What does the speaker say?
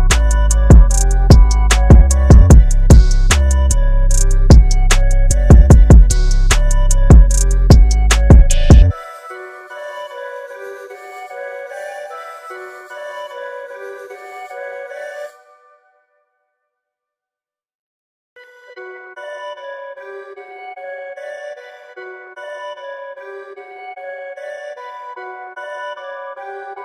(no speech)